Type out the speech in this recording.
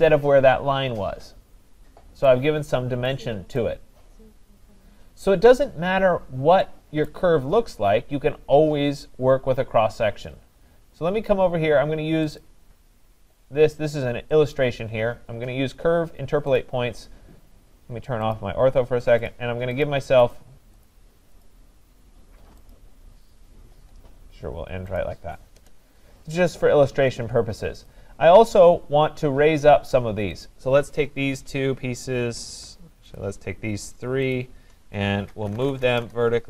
instead of where that line was. So I've given some dimension to it. So it doesn't matter what your curve looks like, you can always work with a cross-section. So let me come over here. I'm going to use this is an illustration here. I'm going to use curve interpolate points. Let me turn off my ortho for a second, and I'm going to give myself, sure we'll end right like that, just for illustration purposes. I also want to raise up some of these. So let's take these two pieces, so let's take these three, and we'll move them vertically.